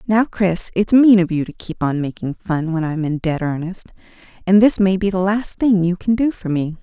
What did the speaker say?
Now, Chris, it's mean of you to keep on making fun when I'm in dead earnest, and this may be the last thing you can do for me.